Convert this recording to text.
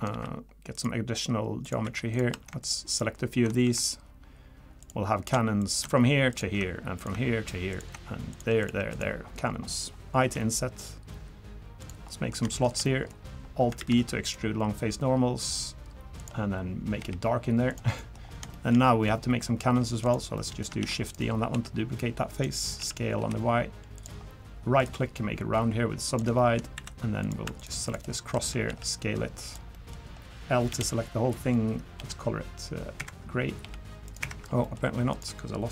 get some additional geometry here. Let's select a few of these. We'll have cannons from here to here, and from here to here, and there, cannons. I to inset. Let's make some slots here. Alt-E to extrude long face normals, and then make it dark in there. And now we have to make some cannons as well, so let's just do Shift-D on that one to duplicate that face. Scale on the Y. Right-click and make it round here with Subdivide, and then we'll just select this cross here, scale it. L to select the whole thing. Let's color it gray. Oh, apparently not, because I lost